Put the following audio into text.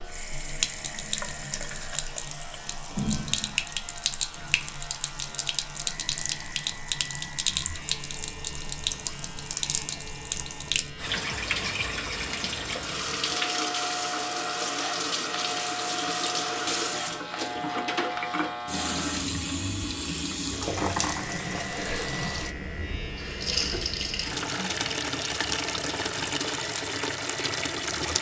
(no speech)